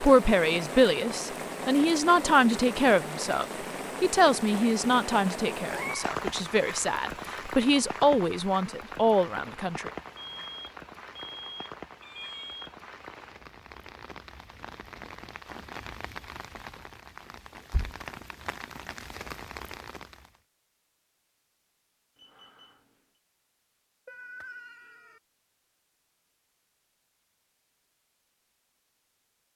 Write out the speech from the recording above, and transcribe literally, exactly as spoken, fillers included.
Poor Perry is bilious, and he has not time to take care of himself. He tells me he has not time to take care of himself, which is very sad, but he is always wanted, all around the country.